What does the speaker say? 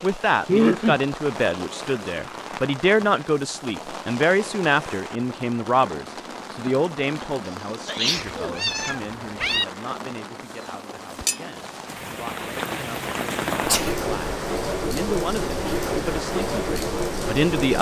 With that, the youth got into a bed which stood there, but he dared not go to sleep, and very soon after, in came the robbers. So the old dame told them how a stranger fellow had come in whom she had not been able to get out of the house again, and brought everything up and into one of them he put a sleeping drink, but into the